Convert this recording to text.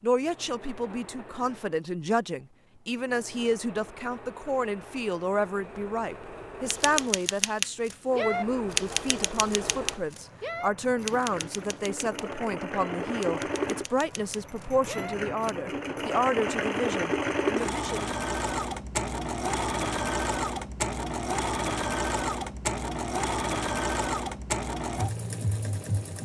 Nor yet shall people be too confident in judging, even as he is who doth count the corn in field or ever it be ripe. His family that had straightforward moved with feet upon his footprints are turned round so that they set the point upon the heel. Its brightness is proportioned to the ardor to the vision, and the vision...